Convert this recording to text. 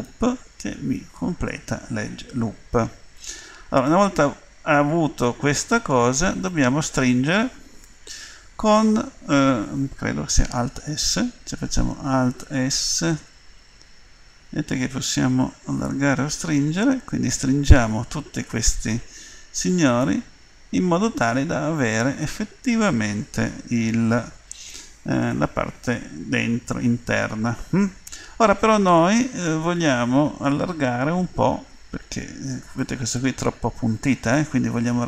che mi completa l'edge loop. Allora, una volta avuto questa cosa dobbiamo stringere con credo sia Alt S, cioè facciamo Alt S, vedete che possiamo allargare o stringere, quindi stringiamo tutti questi signori in modo tale da avere effettivamente la parte dentro interna. Ora però noi vogliamo allargare un po', perché vedete questa qui è troppo appuntita, quindi vogliamo